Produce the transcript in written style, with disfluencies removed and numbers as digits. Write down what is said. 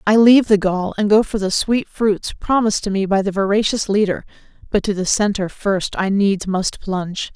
I leave the gall and go for the sweet fruits promised to me by the voracious leader, but to the center first I needs must plunge.